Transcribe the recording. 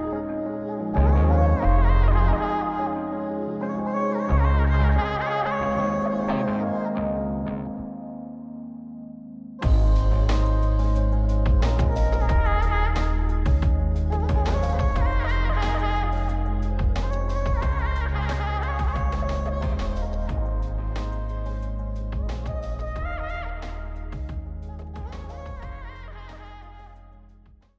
(no speech)